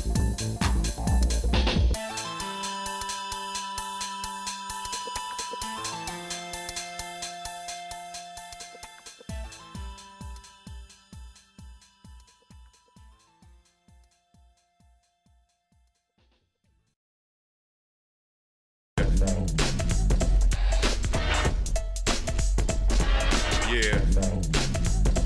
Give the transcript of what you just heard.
Yeah.